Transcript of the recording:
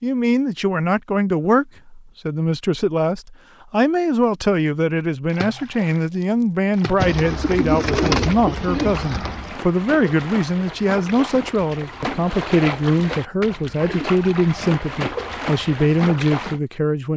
"You mean that you are not going to work?" said the mistress at last. "I may as well tell you that it has been ascertained that the young man Bridehead stayed out with was not her cousin, for the very good reason that she has no such relative." The complicated gloom to hers was agitated in sympathy, as she bade him adieu through the carriage window.